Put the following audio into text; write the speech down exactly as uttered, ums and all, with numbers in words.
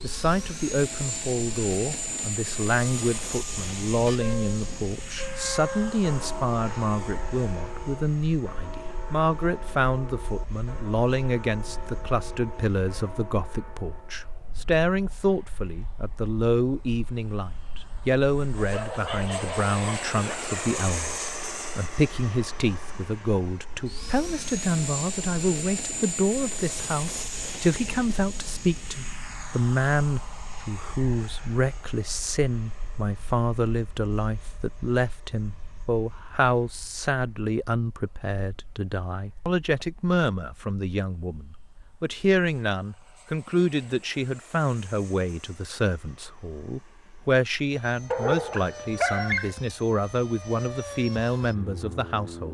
The sight of the open hall door and this languid footman lolling in the porch suddenly inspired Margaret Wilmot with a new idea. Margaret found the footman lolling against the clustered pillars of the Gothic porch, staring thoughtfully at the low evening light, yellow and red behind the brown trunks of the elms, and picking his teeth with a gold tooth. "Tell Mister Dunbar that I will wait at the door of this house till he comes out to speak to me. The man through whose reckless sin my father lived a life that left him, oh, how sadly unprepared to die." Apologetic murmur from the young woman, but hearing none, concluded that she had found her way to the servants' hall, where she had most likely some business or other with one of the female members of the household.